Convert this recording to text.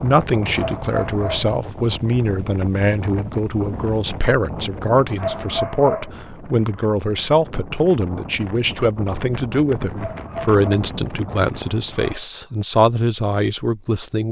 Nothing, she declared to herself, was meaner than a man who would go to a girl's parents or guardians for support, when the girl herself had told him that she wished to have nothing to do with him. For an instant he glanced at his face, and saw that his eyes were glistening